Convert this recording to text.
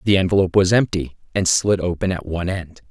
The envelope was empty and slid open at one end.